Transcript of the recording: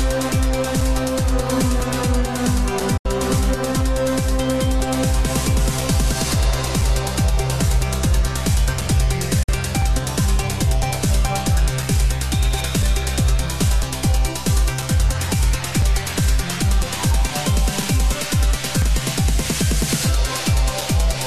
(no speech)